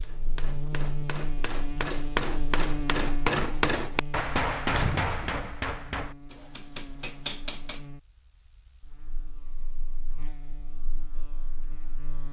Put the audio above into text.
(no speech)